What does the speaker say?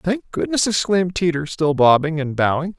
"Thank goodness!" exclaimed Teeter, still bobbing and bowing.